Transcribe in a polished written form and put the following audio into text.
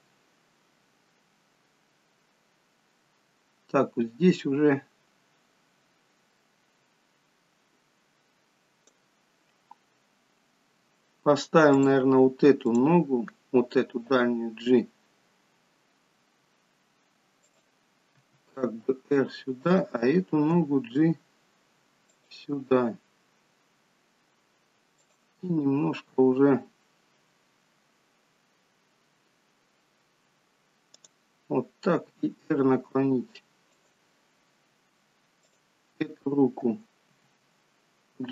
Так, вот здесь уже поставим, наверное, вот эту ногу, вот эту дальнюю G. Как бы R сюда, а эту ногу G сюда. И немножко уже вот так и R наклонить. Эту руку